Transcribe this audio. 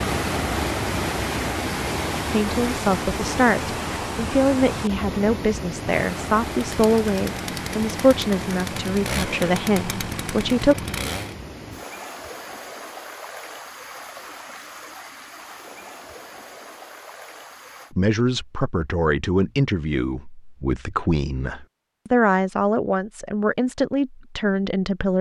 Came to himself with a start, and feeling that he had no business there, softly stole away, and was fortunate enough to recapture the hen, which he took measures preparatory to an interview with the Queen. Their eyes all at once and were instantly turned into pillars